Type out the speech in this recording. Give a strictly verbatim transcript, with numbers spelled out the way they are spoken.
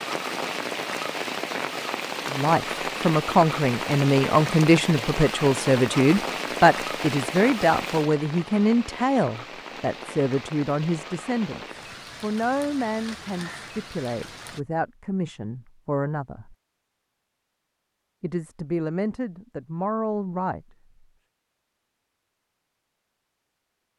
life from a conquering enemy on condition of perpetual servitude, but it is very doubtful whether he can entail that servitude on his descendants, for no man can stipulate without commission for another. It is to be lamented that moral right